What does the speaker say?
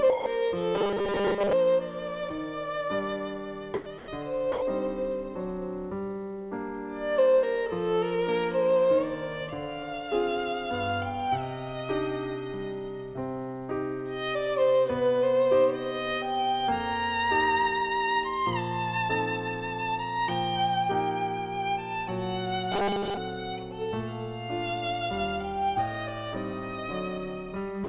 (no speech)